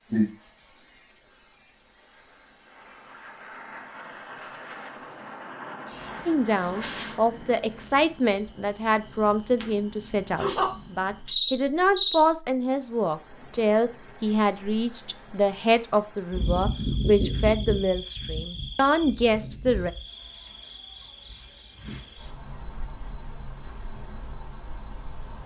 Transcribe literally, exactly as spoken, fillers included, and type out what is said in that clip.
Sí. Down of the excitement that had prompted him to set out. But he did not pause in his walk till he had reached the head of the river which fed the mill stream. John guessed the rest.